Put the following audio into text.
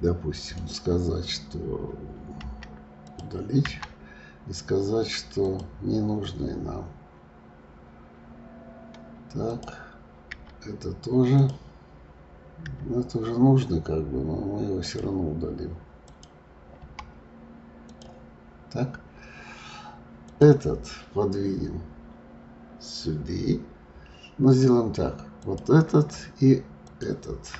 допустим, сказать, что удалить, и сказать, что ненужные нам. Так, это тоже, это уже нужно как бы, но мы его все равно удалим. Так, этот подвинем сюда, но сделаем так, вот этот и этот.